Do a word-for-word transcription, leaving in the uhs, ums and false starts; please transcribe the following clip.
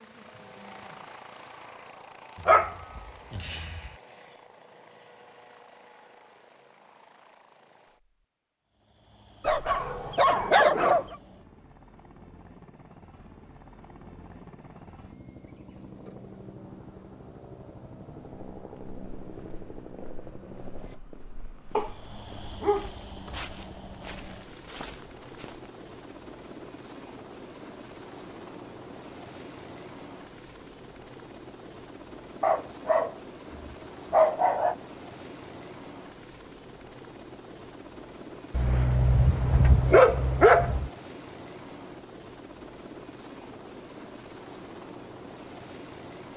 (no speech)